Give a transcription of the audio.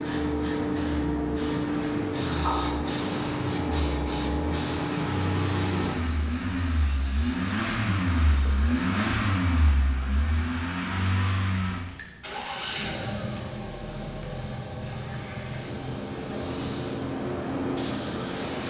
(no speech)